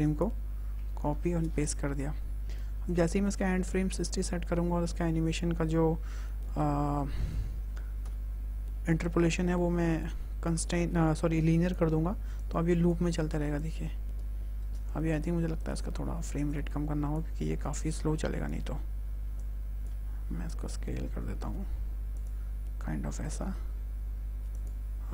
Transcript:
Frame को copy और paste कर दिया। अब जैसे ही मैं इसका एंड फ्रेम 60 सेट करूँगा और इसका एनिमेशन का जो इंटरपोलेशन है वो मैं लीनियर कर दूंगा, तो अब ये लूप में चलता रहेगा। देखिए अभी आई थिंक मुझे लगता है इसका थोड़ा फ्रेम रेट कम करना होगा क्योंकि ये काफ़ी स्लो चलेगा, नहीं तो मैं इसको स्केल कर देता हूँ काइंड ऑफ ऐसा।